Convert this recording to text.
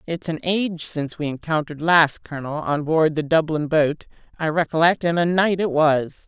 It's an age since we encountered last, Colonel, on board the Dublin boat. I recollect, and a night it was.